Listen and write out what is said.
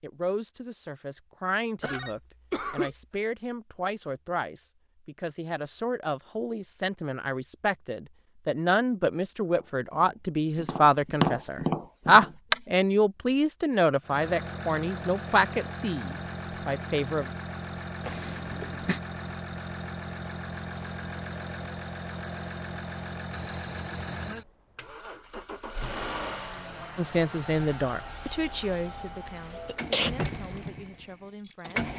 It rose to the surface, crying to be hooked, and I spared him twice or thrice, because he had a sort of holy sentiment I respected, that none but Mr. Whitford ought to be his father confessor. Ah, and you'll please to notify that Corny's no quack at sea, by favor of... Circumstances in the dark. Petruchio, said the Count, did you not tell me that you had travelled in France?